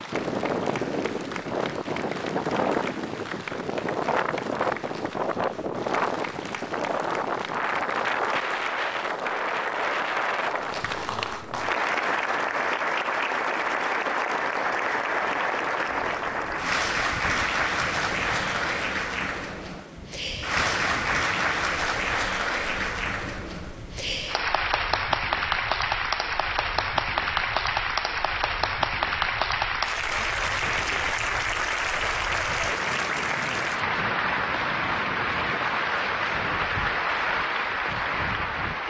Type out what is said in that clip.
(no speech)